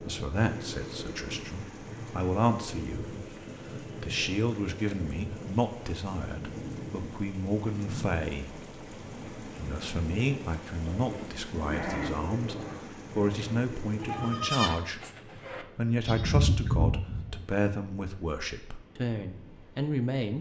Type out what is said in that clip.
"As for that," said Sir Tristram, "I will answer you. This shield was given me, not desired, of Queen Morgan le Fay. And as for me, I cannot disguise these arms, for it is no point of my charge, and yet I trust to God to bear them with worship." Turn and remain